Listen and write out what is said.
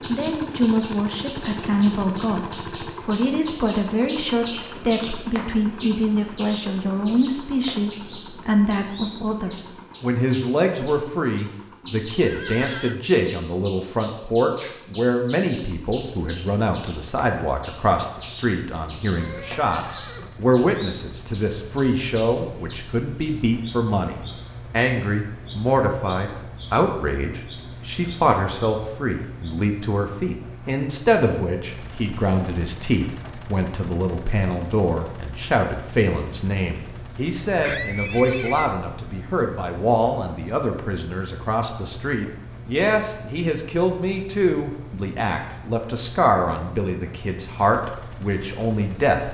Then you must worship a cannibal god, for it is but a very short step between eating the flesh of your own species and that of others. When his legs were free, the kid danced a jig on the little front porch, where many people who had run out to the sidewalk across the street on hearing the shots were witnesses to this free show which couldn't be beat for money. Angry, mortified, outraged, she fought herself free and leaped to her feet, instead of which he grounded his teeth, went to the little panel door, and shouted Phelan's name. He said, in a voice loud enough to be heard by Wall and the other prisoners across the street, "Yes, he has killed me too." The act left a scar on Billy the Kid's heart, which only death